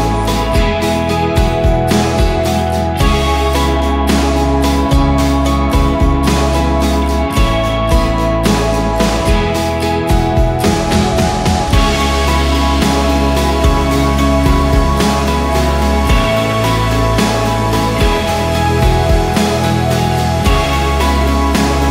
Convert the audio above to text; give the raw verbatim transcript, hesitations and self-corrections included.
(no speech)